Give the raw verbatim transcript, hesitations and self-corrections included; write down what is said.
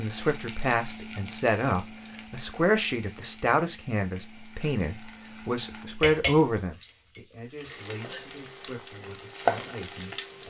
When the Swifter passed and set up, a square sheet of the stoutest canvas, painted, was spread over them. The edges laced to the Swifter with the stout lacing,